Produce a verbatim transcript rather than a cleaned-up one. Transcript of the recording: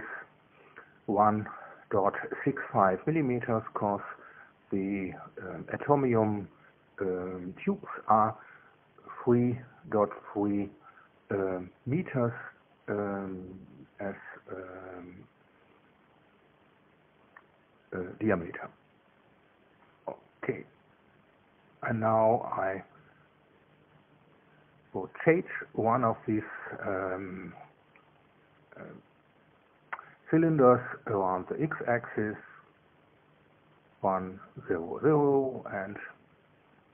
one point six five millimeters, because the um, atomium um, tubes are three point three um, meters um, as um, uh, diameter. Okay, and now I rotate one of these um, uh, cylinders around the x-axis, one, zero, zero, and